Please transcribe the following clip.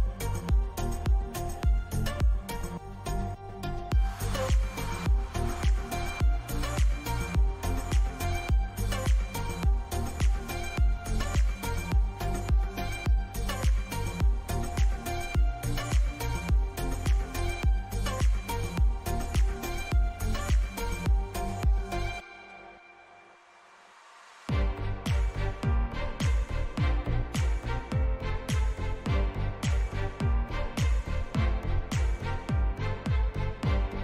(no speech)